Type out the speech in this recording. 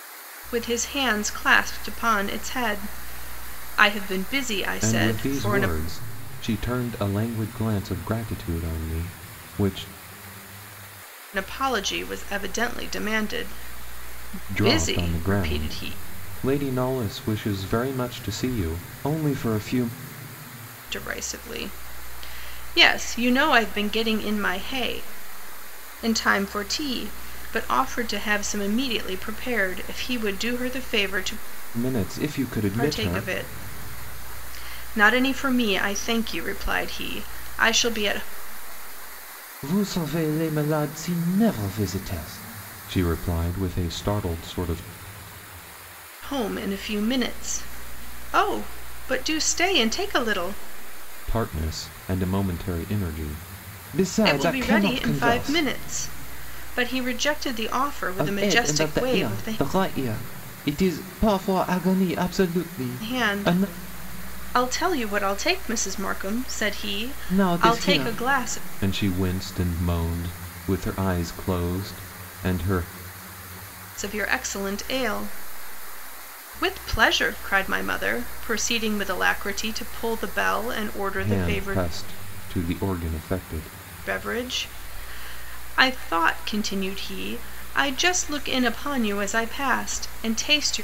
with his hands clasped upon its head. "I have been busy," I said. And with these words, she turned a languid glance of gratitude on me, which an apology was evidently demanded. "Busy," repeated he. "Lady Knollys wishes very much to see you, only for a few..." derisively. "Yes, you know I've been getting in my hay in time for tea, but offered to have some immediately prepared if he would do her the favor to minutes if you could admit partake of it." "Not any for me, I thank you," replied he. "I shall be at..." "Vous savez, les malades never visit us," she replied with a startled sort of home in a few minutes. "Oh, but do stay and take a little..." Tartness and a momentary energy. "Besides, it will be ready in 5 minutes." But he rejected the offer with a majestic wave of the right ear. "It is parfois agony, absolutely." Hand. "I'll tell you what I'll take, Mrs. Markham," said he. "I'll take a glass..." And she winced and moaned, with her eyes closed, and her "of your excellent ale." "With pleasure," cried my mother, proceeding with alacrity to pull the bell and order the favored pressed to the organ affected beverage. "I thought," continued he, "I'd just look in upon you as I passed, and taste your